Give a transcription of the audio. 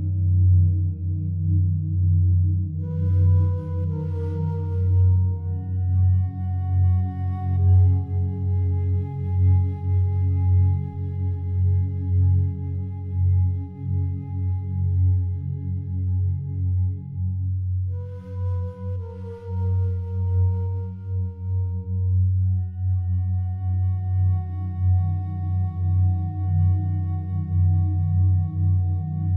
(no speech)